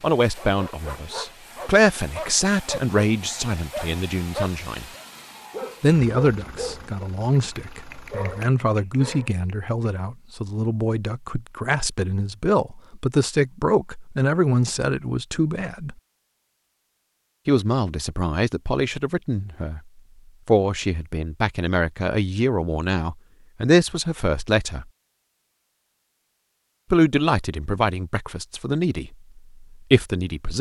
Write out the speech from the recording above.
on a westbound omnibus. Claire Fenwick sat and raged silently in the June sunshine. Then the other ducks got a long stick, and Grandfather Goosey Gander held it out so the little boy duck could grasp it in his bill. But the stick broke, and everyone said it was too bad. He was mildly surprised that Polly should have written her, for she had been back in America a year or more now, and this was her first letter. Baloo delighted in providing breakfasts for the needy, if the needy possessed